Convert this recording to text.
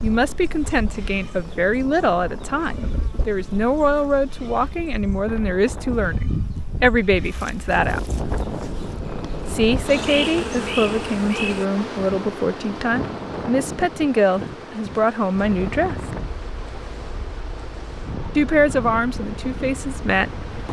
You must be content to gain a very little at a time. There is no royal road to walking any more than there is to learning. Every baby finds that out. See, said Katie, as Clover came into the room a little before tea time, Miss Pettingill has brought home my new dress. 2 pairs of arms and the 2 faces met,